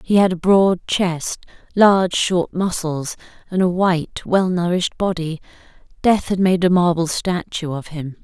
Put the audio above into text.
He had a broad chest, large short muscles, and a white, well-nourished body. Death had made a marble statue of him.